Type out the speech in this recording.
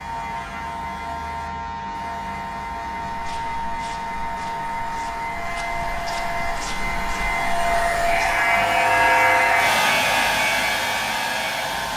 (no speech)